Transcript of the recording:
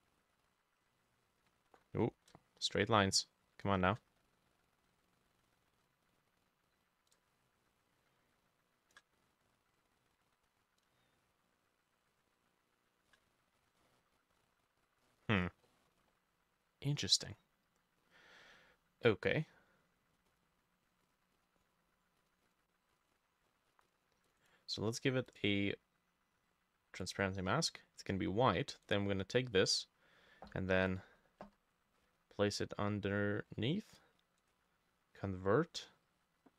Ooh, straight lines. Come on now. Interesting. Okay. So let's give it a transparency mask. It's going to be white. Then we're going to take this and then place it underneath. Convert.